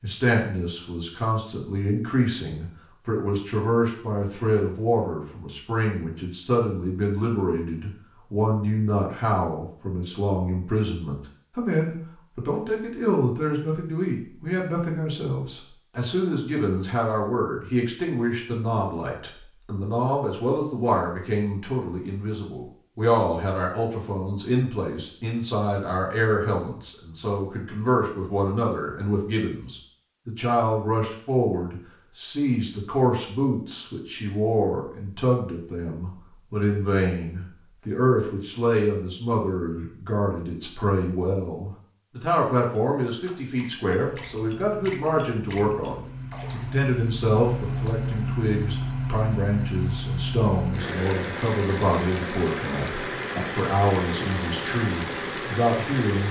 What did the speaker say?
Its dampness was constantly increasing, for it was traversed by a thread of water from a spring which had suddenly been liberated, one knew not how, from its long imprisonment. "Come in, but don't take it ill that there is nothing to eat. We have nothing ourselves." As soon as Gibbons had our word, he extinguished the knob light, and the knob as well as the wire became totally invisible. We all had our ultraphones in place inside our air helmets, and so could converse with one another and with Gibbons. The child rushed forward, seized the coarse boots which she wore, and tugged at them, but in vain. The earth which lay on his mother guarded its prey well. The tower platform is 50 feet square, so we've got a good margin to work on. He contented himself with collecting twigs, pine branches, and stones in order to cover the body of the poor tramp, and for hours in his tree, without hearing